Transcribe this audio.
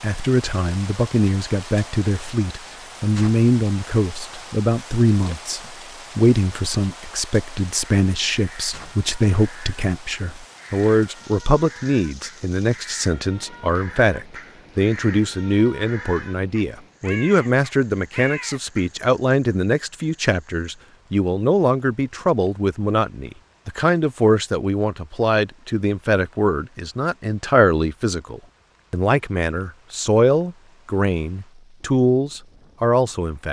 After a time, the buccaneers got back to their fleet and remained on the coast about 3 months, waiting for some expected Spanish ships which they hoped to capture. The words "Republic needs" in the next sentence are emphatic. They introduce a new and important idea. When you have mastered the mechanics of speech outlined in the next few chapters, you will no longer be troubled with monotony. The kind of force that we want applied to the emphatic word is not entirely physical. In like manner, soil, grain, tools are also emphatic.